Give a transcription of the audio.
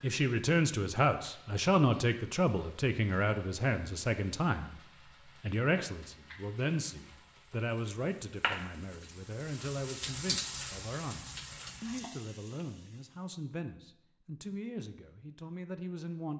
If she returns to his house, I shall not take the trouble of taking her out of his hands a second time, and your Excellency will then see that I was right to defer my marriage with her until I was convinced of her honesty. He used to live alone in his house in Venice, and 2 years ago he told me that he was in want